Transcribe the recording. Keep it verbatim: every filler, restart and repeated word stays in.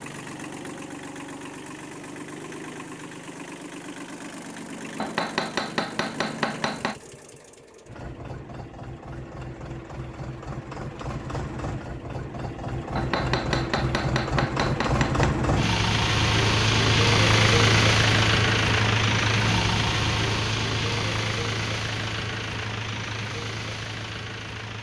(no speech)